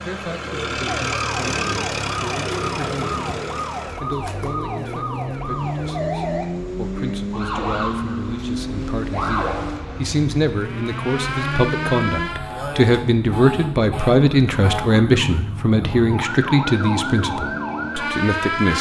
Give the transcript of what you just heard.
and those strongly infected or principles derived from religious and party zeal. He seems never, in the course of his public conduct, to have been diverted by private interest or ambition from adhering strictly to these principles. In the thick mist